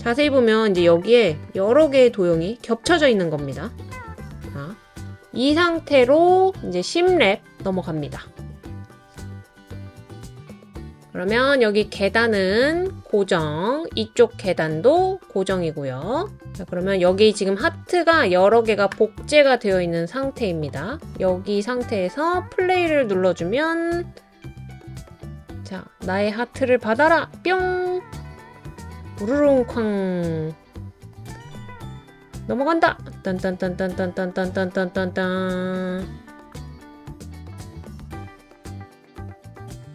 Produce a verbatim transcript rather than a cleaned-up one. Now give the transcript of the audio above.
자세히 보면 이제 여기에 여러 개의 도형이 겹쳐져 있는 겁니다. 자, 이 상태로 이제 심랩 넘어갑니다. 그러면 여기 계단은 고정, 이쪽 계단도 고정이고요. 자, 그러면 여기 지금 하트가 여러 개가 복제가 되어 있는 상태입니다. 여기 상태에서 플레이를 눌러주면 자, 나의 하트를 받아라! 뿅! 우르릉쾅 넘어간다! 딴딴딴딴딴딴딴딴딴딴